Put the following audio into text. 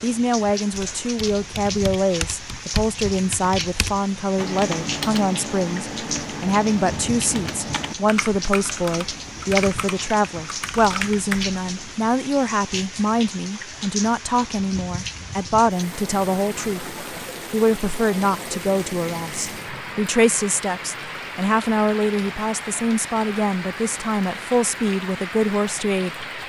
These mail wagons were two-wheeled cabriolets, upholstered inside with fawn-colored leather, hung on springs, and having but 2 seats, one for the postboy, the other for the traveler. "Well," resumed the nun, "now that you are happy, mind me, and do not talk any more. At bottom, to tell the whole truth, he would have preferred not to go to Arras." We traced his steps, and half an hour later he passed the same spot again, but this time at full speed with a good horse to aid.